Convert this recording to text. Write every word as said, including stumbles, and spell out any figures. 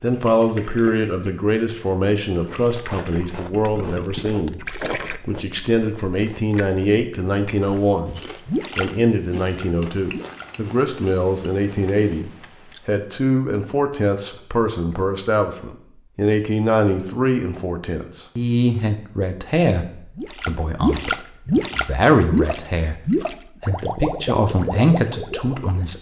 Then followed the period of the greatest formation of trust companies the world had ever seen, which extended from eighteen ninety-eight to nineteen oh one and ended in nineteen oh two. The grist mills in eighteen eighty had two and four-tenths person per establishment. In eighteen ninety, three and four-tenths. He had red hair, the boy answered. Very red hair, and the picture of an anchor tattooed on his